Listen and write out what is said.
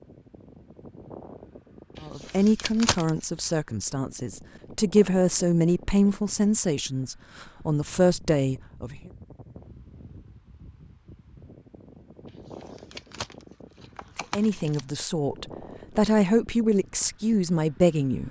of any concurrence of circumstances to give her so many painful sensations on the first day of anything of the sort, that I hope you will excuse my begging you.